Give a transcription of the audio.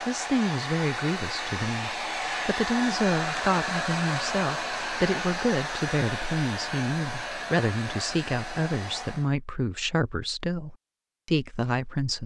This thing was very grievous to them, but the damsel thought within himself that it were good to bear the pains he knew, rather than to seek out others that might prove sharper still. Seek the High Princess.